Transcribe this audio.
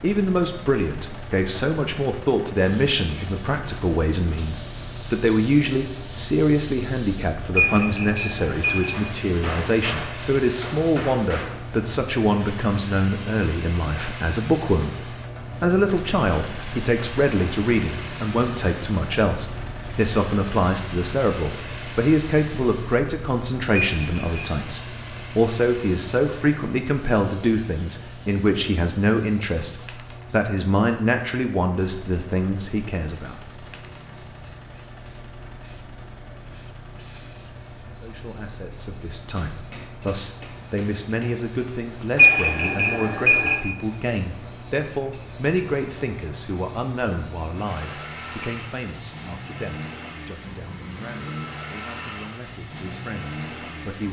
Even the most brilliant gave so much more thought to their mission in the practical ways and means that they were usually seriously handicapped for the funds necessary to its materialization. So it is small wonder that such a one becomes known early in life as a bookworm. As a little child, he takes readily to reading and won't take to much else. This often applies to the cerebral, but he is capable of greater concentration than other types. Also, he is so frequently compelled to do things in which he has no interest that his mind naturally wanders to the things he cares about. Social assets of this type. Thus, they miss many of the good things less brainy and more aggressive people gain. Therefore, many great thinkers who were unknown while alive became famous after death, jotting down memoranda or writing long letters to his friends. But he